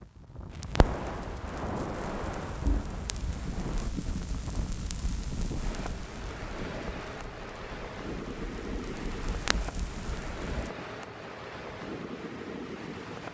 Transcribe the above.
(no speech)